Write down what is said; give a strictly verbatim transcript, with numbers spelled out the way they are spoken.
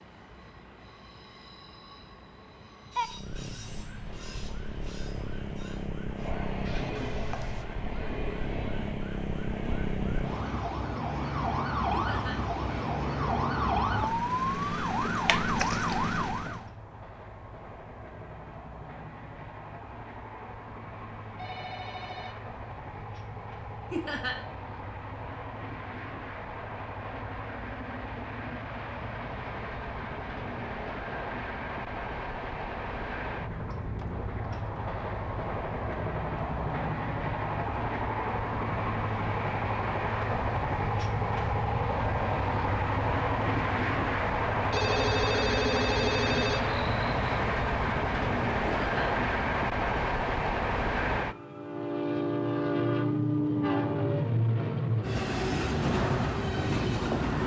(no speech)